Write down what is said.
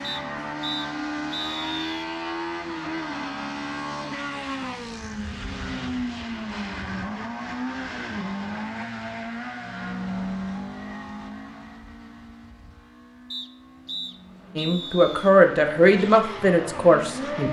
To occur at the rhythm of its course.